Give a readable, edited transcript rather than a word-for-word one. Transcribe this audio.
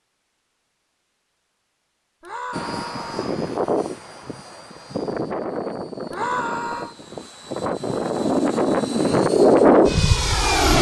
(no speech)